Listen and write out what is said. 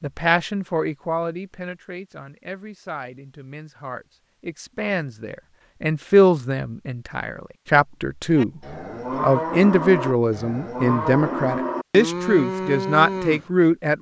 The passion for equality penetrates on every side into men's hearts, expands there, and fills them entirely. Chapter 2 of Individualism in Democratic. This truth does not take root at